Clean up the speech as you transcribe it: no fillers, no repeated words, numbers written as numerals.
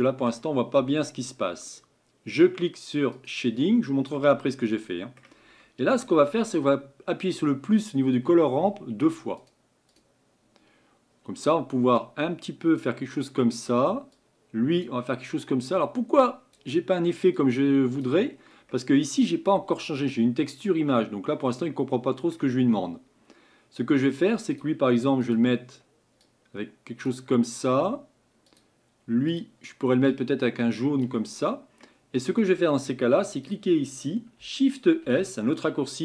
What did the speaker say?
Là pour l'instant on voit pas bien ce qui se passe. Je clique sur Shading, je vous montrerai après ce que j'ai fait. Et là ce qu'on va faire, c'est qu'on va appuyer sur le plus au niveau du Color Ramp 2 fois. Comme ça on va pouvoir un petit peu faire quelque chose comme ça. Lui on va faire quelque chose comme ça. Alors pourquoi j'ai pas un effet comme je voudrais? Parce que ici j'ai pas encore changé, j'ai une texture image. Donc là pour l'instant il ne comprend pas trop ce que je lui demande. Ce que je vais faire, c'est que lui par exemple je vais le mettre avec quelque chose comme ça. Lui, je pourrais le mettre peut-être avec un jaune comme ça. Et ce que je vais faire dans ces cas-là, c'est cliquer ici, Shift S, un autre raccourci.